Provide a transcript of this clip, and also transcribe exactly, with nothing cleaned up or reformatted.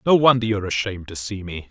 No wonder you're ashamed to see me.